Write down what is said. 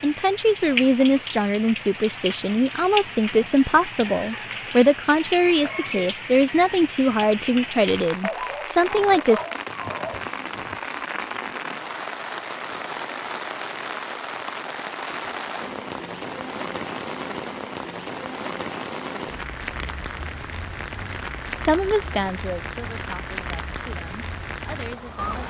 In countries where reason is stronger than superstition, we almost think this impossible. Where the contrary is the case, there is nothing too hard to be credited. Something like this. Some of us found through silver coffers like Sudam, others as